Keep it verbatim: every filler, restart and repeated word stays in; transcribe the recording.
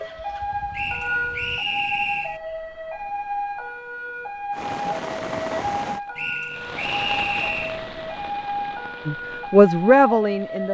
Was reveling in the